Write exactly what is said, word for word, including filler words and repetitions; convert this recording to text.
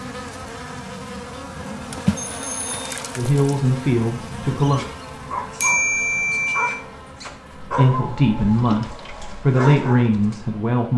The hills and fields took a look, ankle deep in mud, for the late rains had well